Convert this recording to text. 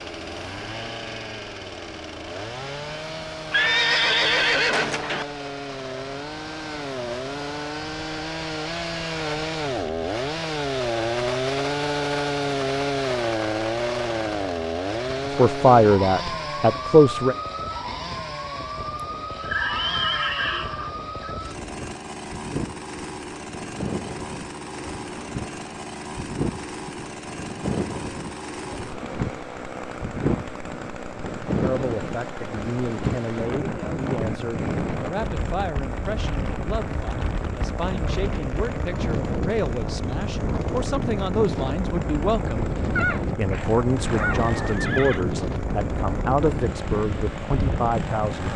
Or fired at close range. Terrible effect of the Union cannonade. He answered, "A rapid fire impression of blood fire, a spine-shaking word picture of a railway smash, or something on those lines would be welcome." In accordance with Johnston's orders, had come out of Vicksburg with 25,000